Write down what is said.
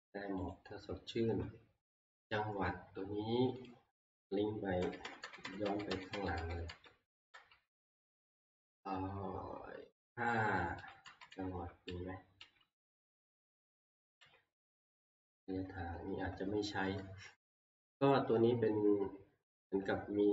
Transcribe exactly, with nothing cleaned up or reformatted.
ได้หมดถ้าสดชื่นจังหวัดตัวนี้ลิงก์ไปย้อนไปข้างหลังเลยเอ่อถ้าจังหวัดมีไหมระยะทางนี้อาจจะไม่ใช้ก็ตัวนี้เป็นเหมือนกับมี